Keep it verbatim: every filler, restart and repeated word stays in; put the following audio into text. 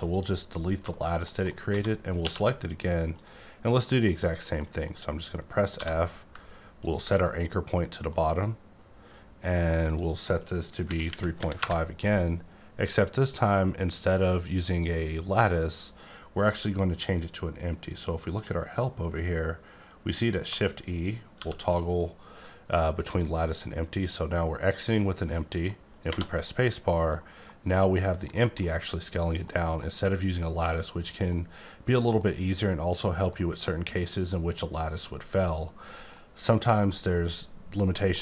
So we'll just delete the lattice that it created and we'll select it again. And let's do the exact same thing. So I'm just going to press F. We'll set our anchor point to the bottom. And we'll set this to be three point five again. Except this time, instead of using a lattice, we're actually going to change it to an empty. So if we look at our help over here, we see that Shift E will toggle uh, between lattice and empty. So now we're exiting with an empty. If we press spacebar, now we have the empty actually scaling it down instead of using a lattice, which can be a little bit easier and also help you with certain cases in which a lattice would fail. Sometimes there's limitations